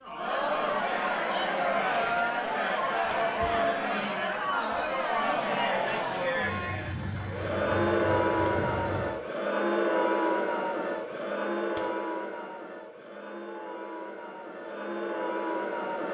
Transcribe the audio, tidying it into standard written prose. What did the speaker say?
(no speech)